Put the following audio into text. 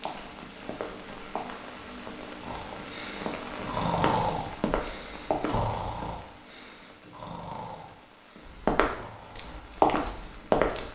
(no speech)